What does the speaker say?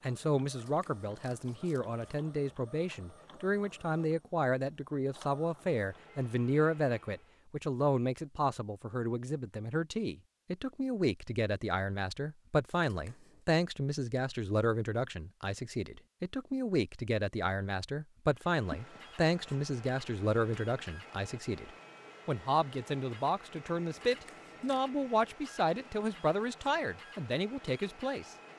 And so Mrs. Rockerbilt has them here on a 10 days probation, during which time they acquire that degree of savoir-faire and veneer of etiquette, which alone makes it possible for her to exhibit them at her tea. It took me a week to get at the Ironmaster, but finally, thanks to Mrs. Gaster's letter of introduction, I succeeded. It took me a week to get at the Ironmaster, but finally, thanks to Mrs. Gaster's letter of introduction, I succeeded. When Hob gets into the box to turn the spit, Nob will watch beside it till his brother is tired, and then he will take his place.